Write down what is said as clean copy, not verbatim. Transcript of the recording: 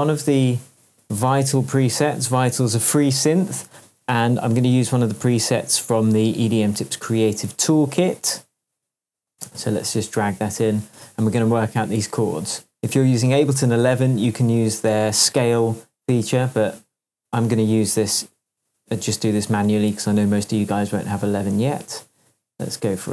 One of the Vital presets, Vital's a free synth, and I'm going to use one of the presets from the EDM Tips Creative Toolkit. So let's just drag that in, and we're going to work out these chords. If you're using Ableton 11, you can use their scale feature, but I'm going to use this, just do this manually because I know most of you guys won't have 11 yet. Let's go for it.